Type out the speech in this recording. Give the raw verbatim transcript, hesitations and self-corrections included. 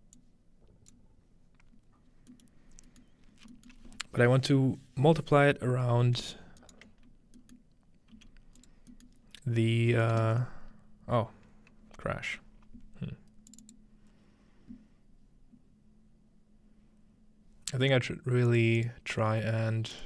But I want to multiply it around the, uh, oh, crash. Hmm. I think I should really try and